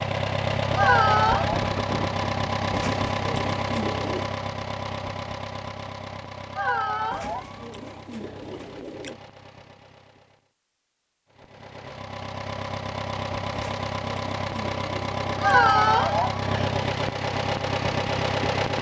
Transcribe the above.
(no speech)